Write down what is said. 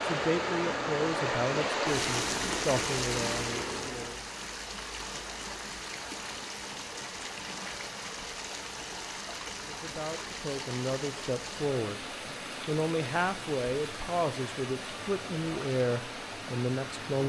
The bakery at Pro is about its business, stalking around its floor. It's about to take another step forward. When only halfway, it pauses with its foot in the air, and the next moment